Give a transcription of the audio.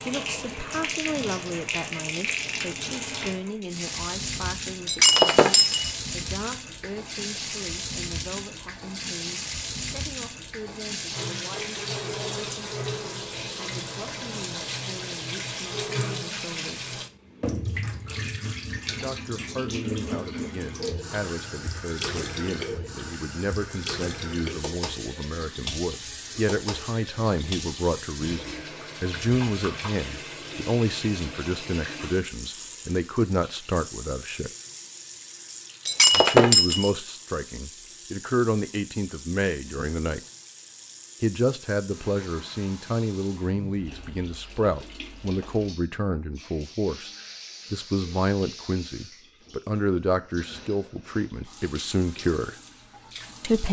She looked surpassingly lovely at that moment, her cheeks burning and her eyes sparkling with excitement. The dark fur trimmed pelisse and the velvet hat and plumes, setting off to advantage the whiteness of her face and features, and the glossy ringlets forming a rich muffler on her shoulders. The doctor hardly knew how to begin. Hatteras had declared so vehemently that he would never consent to use a morsel of American wood. Yet it was high time he were brought to reason. As June was at hand, the only season for distant expeditions, and they could not start without a ship. The change was most striking. It occurred on the 18th of May during the night. He had just had the pleasure of seeing tiny little green leaves begin to sprout when the cold returned in full force. This was violent quinsy, but under the doctor's skillful treatment it was soon cured.